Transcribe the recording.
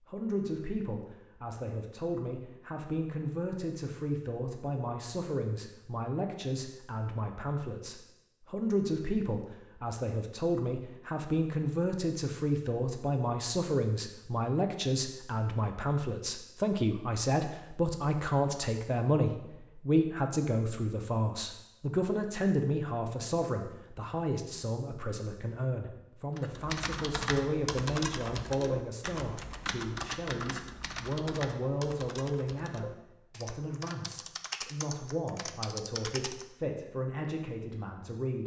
Hundreds of people, as they have told me, have been converted to Freethought by my sufferings, my lectures, and my pamphlets. Hundreds of people, as they have told me, have been converted to Freethought by my sufferings, my lectures, and my pamphlets. Thank you, I said, but I can't take their money. We had to go through the farce. The governor tendered me half a sovereign, the highest sum a prisoner can earn. From the fanciful story of the Magi following a star to Shelley's "World on worlds are rolling ever," what an advance. Not one, I retorted, fit for an educated man to read.